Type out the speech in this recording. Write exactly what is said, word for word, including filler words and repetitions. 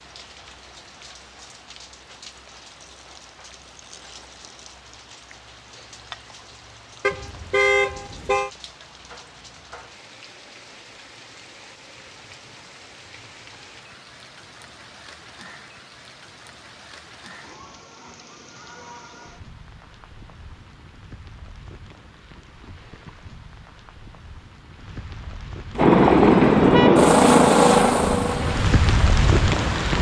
(no speech)